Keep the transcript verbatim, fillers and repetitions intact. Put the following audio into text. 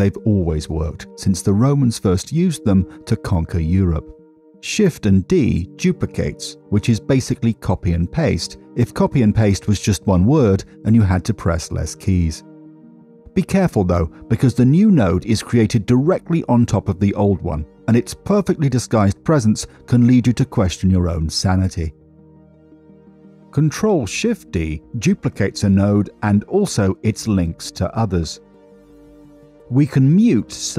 They've always worked since the Romans first used them to conquer Europe. Shift and D duplicates, which is basically copy and paste, if copy and paste was just one word and you had to press less keys. Be careful though, because the new node is created directly on top of the old one, and its perfectly disguised presence can lead you to question your own sanity. Control Shift D duplicates a node and also its links to others. We can mute